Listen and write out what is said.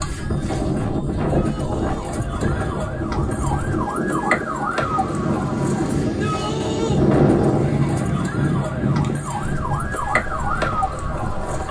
(no speech)